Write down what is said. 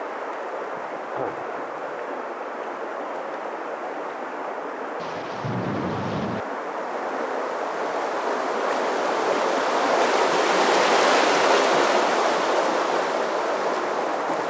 (no speech)